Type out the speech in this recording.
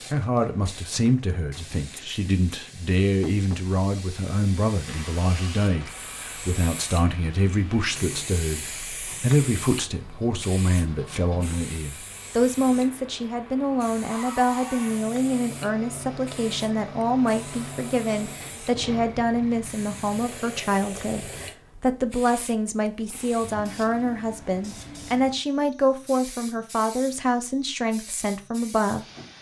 How hard it must have seemed to her to think she didn't dare even to ride with her own brother in the light of day, without starting at every bush that stirred, at every footstep, horse or man, that fell on her ear. Those moments that she had been alone, Amabel had been kneeling in an earnest supplication that all might be forgiven that she had done amiss in the home of her childhood, that the blessings might be sealed on her and her husband, and that she might go forth from her Father's house in strength sent from above.